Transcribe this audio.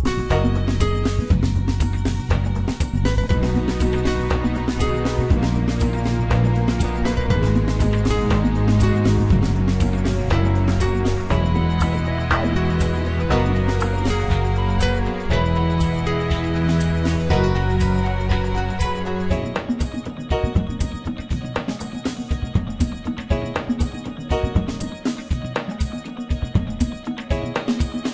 (no speech)